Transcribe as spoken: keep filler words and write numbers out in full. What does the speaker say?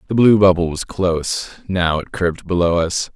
The blue bubble was close. Now it curved below us.